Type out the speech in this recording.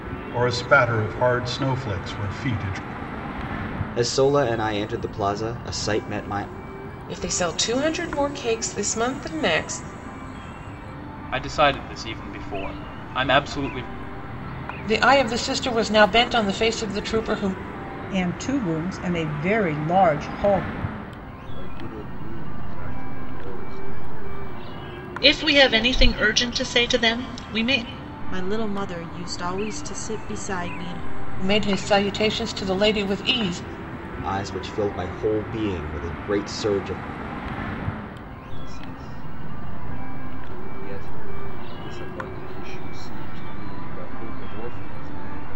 or a spatter of hard snowflakes where feet had... As Sola and I entered the plaza, a sight met my... If they sell 200 more cakes this month and next... I decided this even before. I'm absolutely... The eye of the sister was now bent on the face of the trooper who... And 2 wounds and a very large hole. If we have anything urgent to say to them, we may. My little mother used always to sit beside me and made his salutations to the lady with ease. Eyes which filled my whole being with a great surge of...